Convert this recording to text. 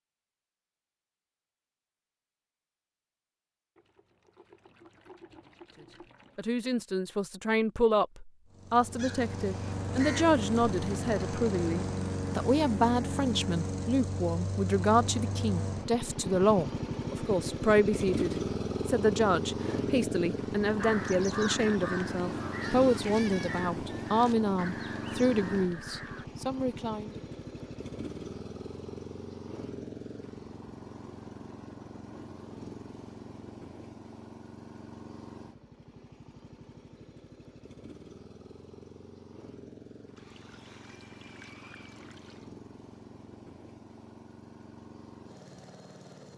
At whose instance was the train pull up? Asked the detective, and the judge nodded his head approvingly. That we are bad Frenchmen, lukewarm with regard to the king, deaf to the law. Of course, pray be seated, said the judge, hastily and evidently a little ashamed of himself. Poets wandered about, arm in arm, through the grooves. Some reclined.